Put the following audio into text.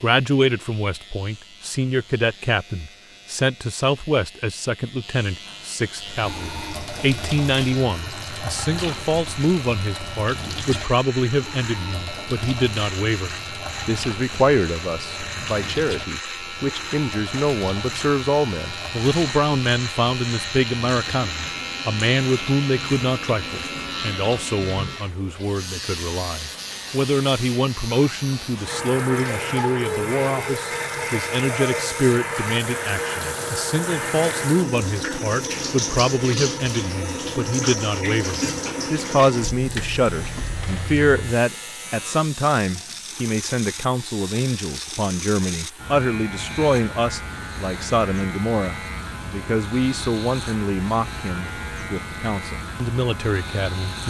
Graduated from West Point, Senior Cadet Captain, sent to Southwest as Second Lieutenant, 6th Cavalry. 1891. A single false move on his part would probably have ended him, but he did not waver. This is required of us by charity, which injures no one but serves all men. The little brown men found in this big Americano a man with whom they could not trifle, and also one on whose word they could rely. Whether or not he won promotion through the slow-moving machinery of the War Office, his energetic spirit demanded action. A single false move on his part would probably have ended him, but he did not waver. This causes me to shudder, and fear that at some time he may send a council of angels upon Germany, utterly destroying us like Sodom and Gomorrah, because we so wantonly mocked him with the council. The military academy